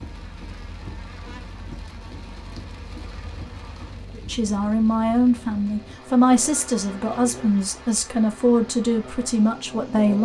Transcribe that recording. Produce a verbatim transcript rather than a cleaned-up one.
Riches are in my own family, for my sisters have got husbands as can afford to do pretty much what they like.